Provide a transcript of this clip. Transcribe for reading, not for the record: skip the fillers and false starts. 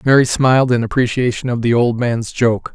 Mary smiled in appreciation of the old man's joke.